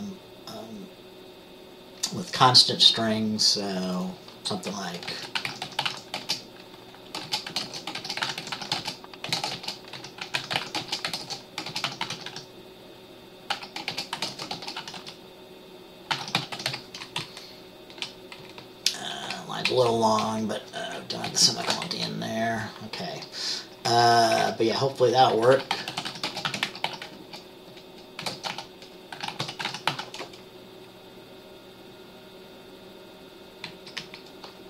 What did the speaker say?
with constant strings, so something like a little long, but don't have the semicolon at the end there. Okay. But yeah, hopefully that'll work.